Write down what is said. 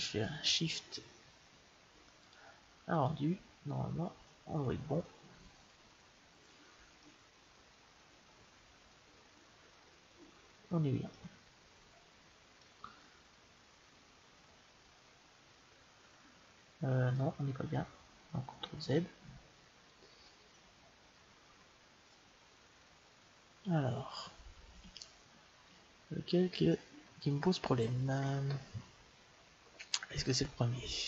fais un shift, un rendu, normalement on doit être bon. On est bien. Non, on n'est pas bien. Donc CTRL Z. Alors, lequel qui me pose problème? Est-ce que c'est le premier?